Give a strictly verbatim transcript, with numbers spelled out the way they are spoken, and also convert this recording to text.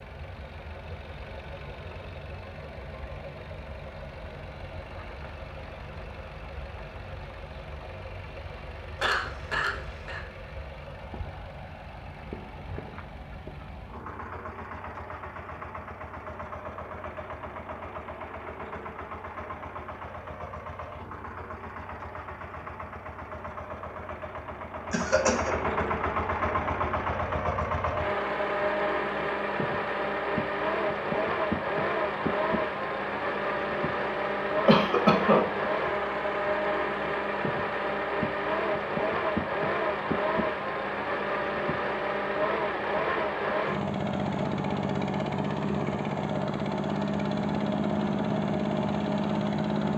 (no speech)